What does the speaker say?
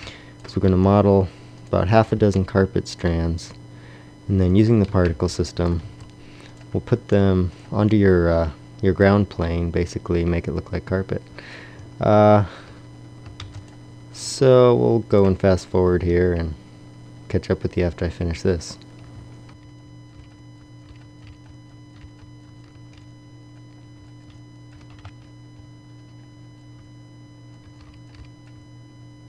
So we're going to model about half a dozen carpet strands, and then using the particle system, we'll put them onto your ground plane, basically make it look like carpet. So we'll go and fast forward here and catch up with you after I finish this.